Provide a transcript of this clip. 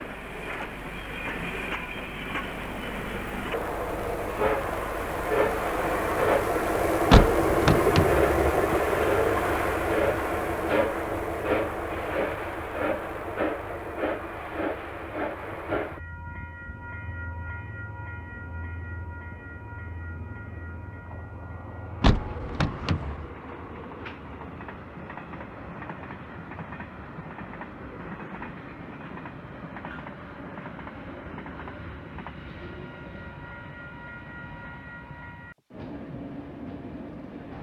(no speech)